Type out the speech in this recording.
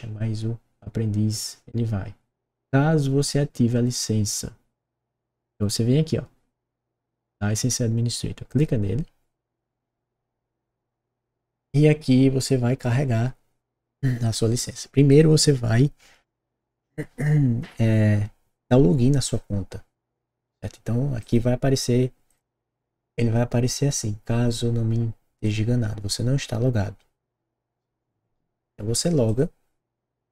mas o aprendiz ele vai. Caso você ative a licença, então você vem aqui, ó, License Administrator, clica nele. E aqui você vai carregar a sua licença. Primeiro você vai dar o login na sua conta, certo? Então aqui vai aparecer, ele vai aparecer assim, caso não me esteja enganado, você não está logado. Então você loga